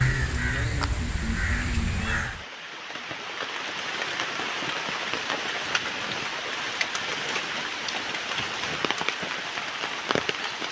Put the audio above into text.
(no speech)